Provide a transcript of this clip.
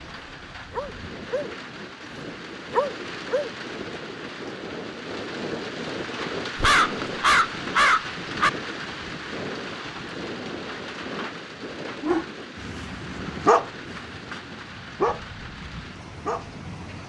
(no speech)